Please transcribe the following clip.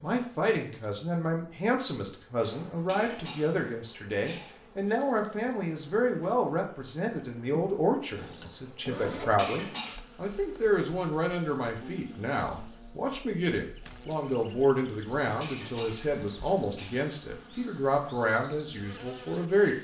My fighting cousin and my handsomest cousin arrived together yesterday, and now our family is very well represented in the Old Orchard," said Chebec proudly. "I think there is one right under my feet now. Watch me get him." Longbill bored into the ground until his head was almost against it. Peter dropped around as usual for a very